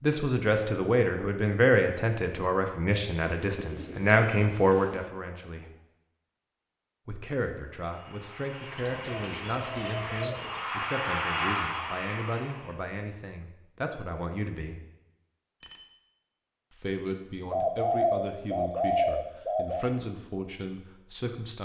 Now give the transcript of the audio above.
This was addressed to the waiter, who had been very attentive to our recognition at a distance, and now came forward deferentially. With character, Trot, with strength of character that is not to be influenced, except on good reason, by anybody or by anything. That's what I want you to be. Favored beyond every other human creature, in friends and fortune, circumstances,